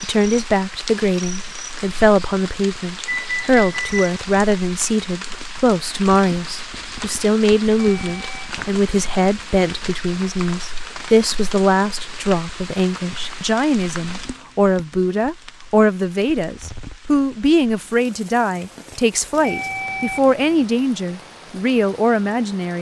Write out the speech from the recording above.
He turned his back to the grating and fell upon the pavement, hurled to earth rather than seated, close to Marius, who still made no movement, and with his head bent between his knees. This was the last drop of anguish. Jainism, or of Buddha, or of the Vedas, who, being afraid to die, takes flight before any danger, real or imaginary,